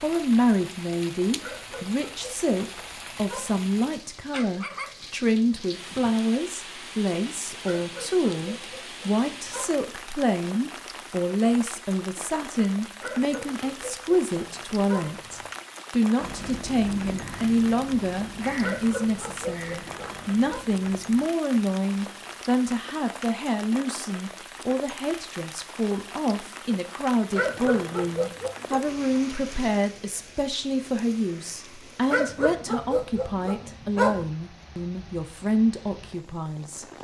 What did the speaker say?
or a married lady, rich silk of some light colour, trimmed with flowers, lace or tulle, white silk plain, or lace over satin, make an exquisite toilette. Do not detain him any longer than is necessary. Nothing is more annoying than to have the hair loosen or the headdress fall off in a crowded ballroom. Have a room prepared especially for her use, and let her occupy it alone, whom your friend occupies.